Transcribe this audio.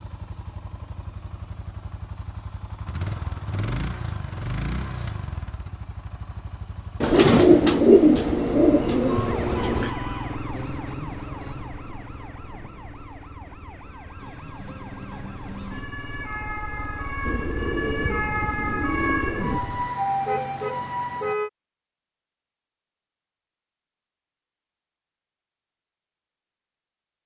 (no speech)